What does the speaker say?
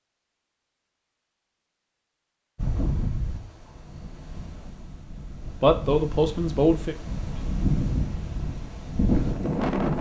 But though the postman's bold